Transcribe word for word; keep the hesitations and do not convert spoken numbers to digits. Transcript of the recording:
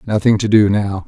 Nothing to do now.